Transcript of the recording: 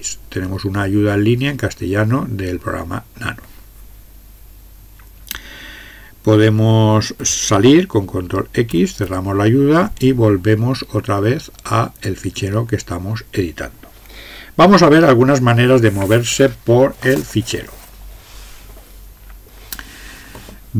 tenemos una ayuda en línea en castellano del programa Nano. Podemos salir con control X, cerramos la ayuda y volvemos otra vez a el fichero que estamos editando. Vamos a ver algunas maneras de moverse por el fichero.